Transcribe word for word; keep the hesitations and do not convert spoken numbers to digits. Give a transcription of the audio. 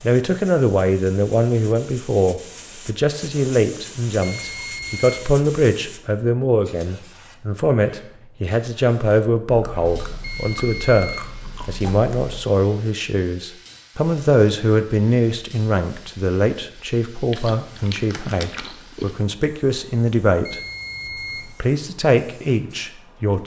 Now he took another way than the one he went before, but just as he leaped and jumped, he got upon the bridge over the moor again, and from it he had to jump over a bog hole on to the turf, that he might not soil his shoes. Some of those who had been nearest in rank to the late Chief Pauper and Chief Hag were conspicuous in the debate. "Please to take each your